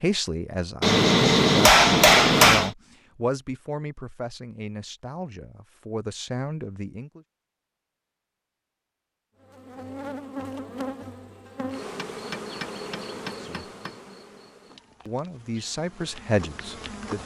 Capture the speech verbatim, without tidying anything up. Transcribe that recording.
hastily as I was before me professing a nostalgia for the sound of the English. One of these cypress hedges